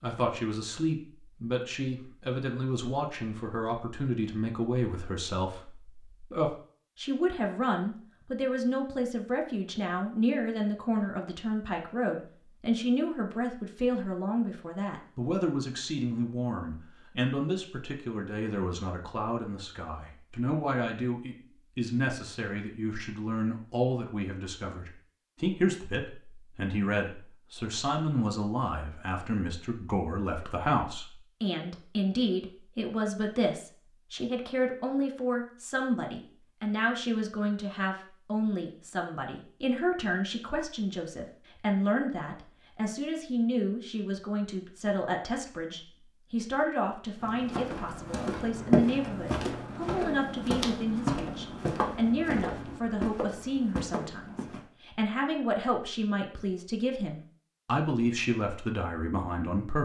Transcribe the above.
I thought she was asleep, but she evidently was watching for her opportunity to make away with herself. Oh. She would have run, but there was no place of refuge now nearer than the corner of the turnpike road, and she knew her breath would fail her long before that. The weather was exceedingly warm, and on this particular day there was not a cloud in the sky. To know why I do, it is necessary that you should learn all that we have discovered. Here's the bit. And he read, Sir Simon was alive after Mr. Gore left the house. And, indeed, it was but this. She had cared only for somebody, and now she was going to have only somebody. In her turn, she questioned Joseph, and learned that, as soon as he knew she was going to settle at Testbridge, he started off to find, if possible, a place in the neighborhood, humble enough to be within his reach, and near enough for the hope of seeing her sometimes, and having what help she might please to give him. I believe she left the diary behind on purpose.